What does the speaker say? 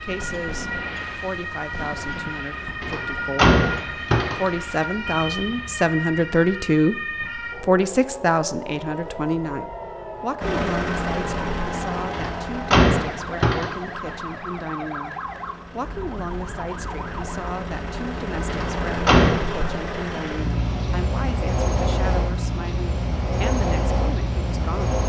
Cases 45,254, 47,732, 46,829. Walking around the sites, we saw that 2 domestics were at work in the kitchen and dining room. Walking along the side street, we saw that 2 domestics were at work in the kitchen and dining room. I'm wise answered the shadower, smiling, and the next moment he was gone.